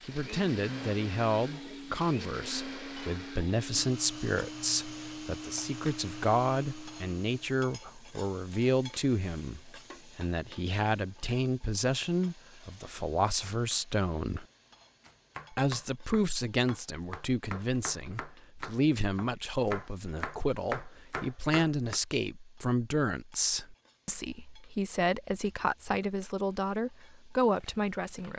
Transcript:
He pretended that he held converse with beneficent spirits, that the secrets of God and nature were revealed to him, and that he had obtained possession of the philosopher's stone. As the proofs against him were too convincing to leave him much hope of an acquittal, he planned an escape from durance. "See," he said, as he caught sight of his little daughter, "go up to my dressing room.